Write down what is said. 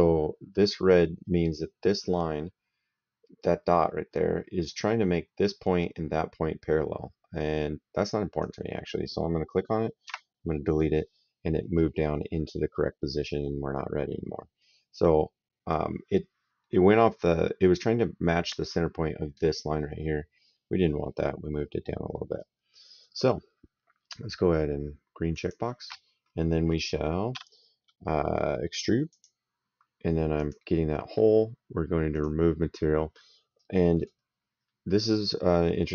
So this red means that this line, that dot right there, is trying to make this point and that point parallel. And that's not important to me actually. So I'm going to click on it, I'm going to delete it, and it moved down into the correct position and we're not red anymore. So it went off it was trying to match the center point of this line right here. We didn't want that. We moved it down a little bit. So let's go ahead and green checkbox, and then we shall extrude. And then I'm getting that hole. We're going to remove material. And this is interesting.